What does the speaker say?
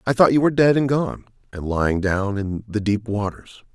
I thought you were dead and gone and lying down in the deep waters.